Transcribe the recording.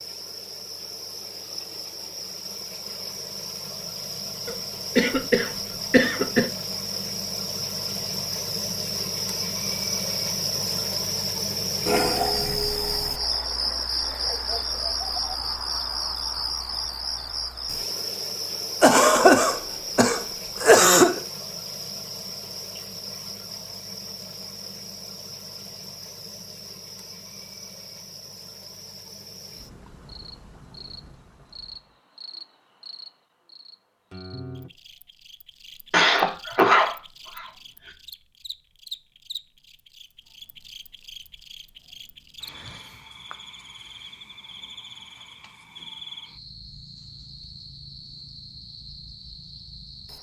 (no speech)